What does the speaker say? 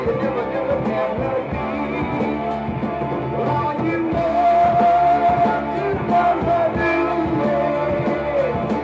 (no speech)